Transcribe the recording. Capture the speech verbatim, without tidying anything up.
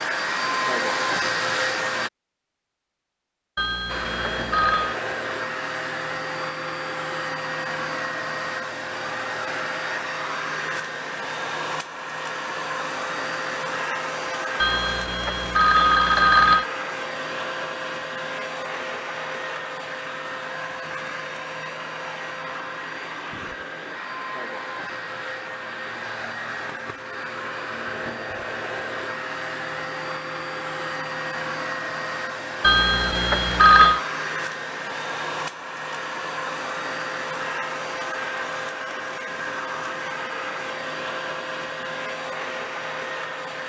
Bye bye. Bye bye.